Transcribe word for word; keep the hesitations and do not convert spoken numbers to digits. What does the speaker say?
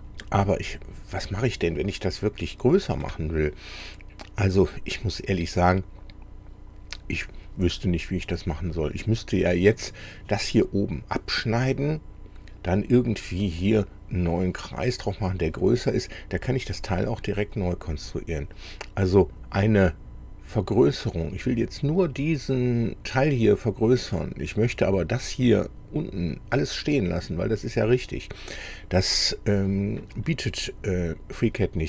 Aber ich, was mache ich denn, wenn ich das wirklich größer machen will? Also ich muss ehrlich sagen, ich wüsste nicht, wie ich das machen soll. Ich müsste ja jetzt das hier oben abschneiden, dann irgendwie hier einen neuen Kreis drauf machen, der größer ist. Da kann ich das Teil auch direkt neu konstruieren. Also eine Vergrößerung. Ich will jetzt nur diesen Teil hier vergrößern. Ich möchte aber das hier unten alles stehen lassen, weil das ist ja richtig. Das ähm, bietet äh, FreeCAD nicht.